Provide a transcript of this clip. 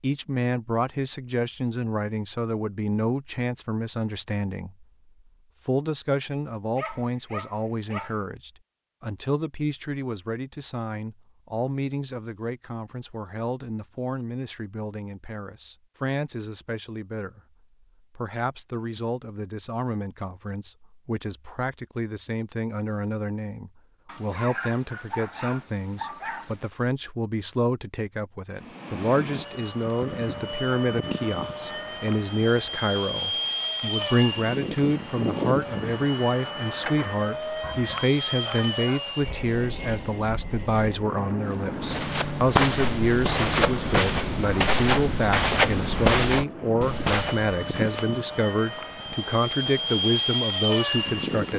Each man brought his suggestions in writing so there would be no chance for misunderstanding. Full discussion of all points was always encouraged. Until the peace treaty was ready to sign, all meetings of the Great Conference were held in the Foreign Ministry building in Paris. France is especially bitter. Perhaps the result of the Disarmament Conference, which is practically the same thing under another name, will help them to forget some things, but the French will be slow to take up with it. The largest is known as the Pyramid of Cheops and is nearest Cairo. It would bring gratitude from the heart of every wife and sweetheart whose face has been bathed with tears as the last goodbyes were on their lips. Thousands of years since it was built, not a single fact in astronomy or mathematics has been discovered to contradict the wisdom of those who constructed